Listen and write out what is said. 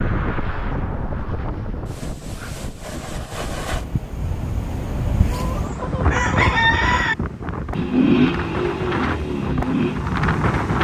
(no speech)